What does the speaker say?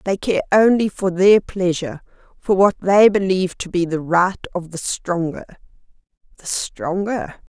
They care only for their pleasure, for what they believe to be the right of the stronger. The stronger?